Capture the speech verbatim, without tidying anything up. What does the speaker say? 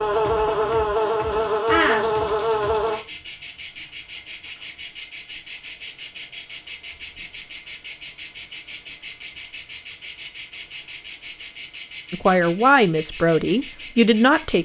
Ah, inquire why, Miss Brodie, you did not take